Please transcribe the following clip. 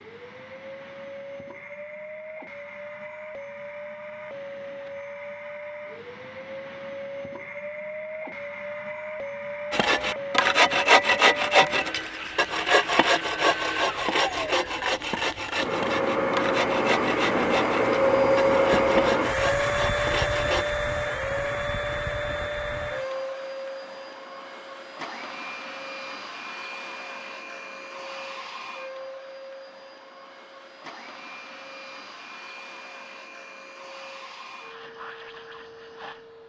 (no speech)